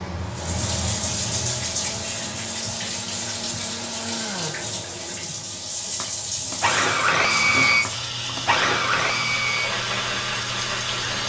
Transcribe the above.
(no speech)